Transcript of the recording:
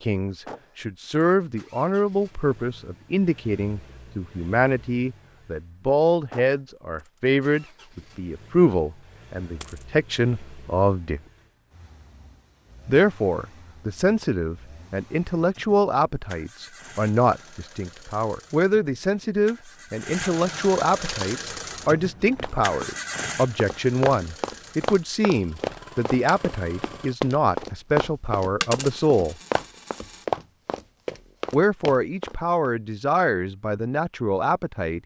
kings should serve the honorable purpose of indicating to humanity that bald heads are favored with the approval and the protection of dignity. Therefore, the sensitive and intellectual appetites are not distinct powers. Whether the sensitive and intellectual appetites are distinct powers? Objection 1. It would seem that the appetite is not a special power of the soul. Wherefore each power desires by the natural appetite